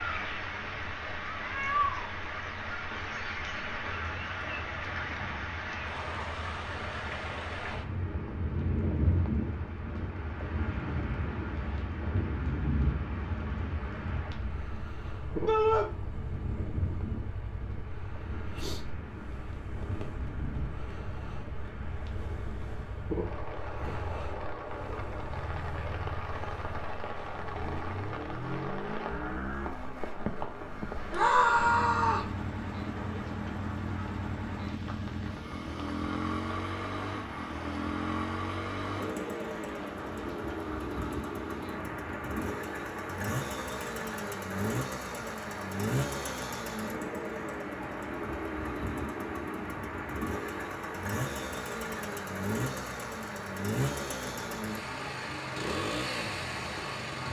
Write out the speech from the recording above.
(no speech)